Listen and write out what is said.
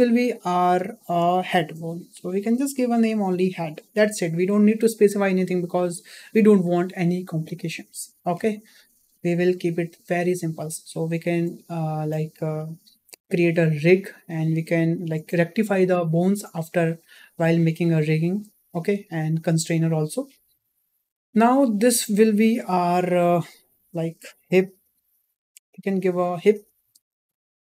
will be our head bone. So we can just give a name only head. That's it. We don't need to specify anything because we don't want any complications. Okay, we will keep it very simple. So we can create a rig, and we can rectify the bones after while making a rigging. Okay, and constrainer also. Now this will be our hip. We can give a hip,